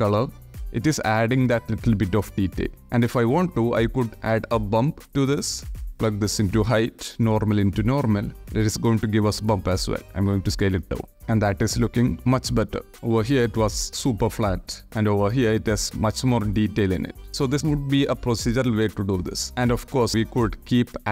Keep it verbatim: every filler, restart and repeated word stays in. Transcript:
color, it is adding that little bit of detail. And if I want to, I could add a bump to this, plug this into height, normal into normal. It is going to give us bump as well. I'm going to scale it down. And that is looking much better. Over here it was super flat, and over here it has much more detail in it. So this would be a procedural way to do this. And of course we could keep